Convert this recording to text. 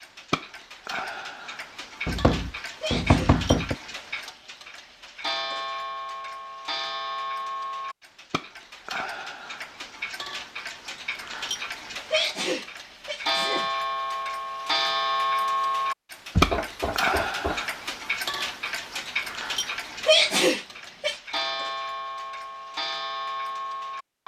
(no speech)